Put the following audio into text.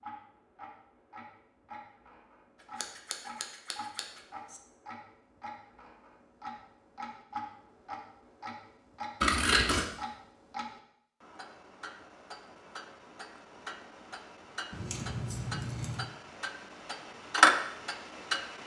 (no speech)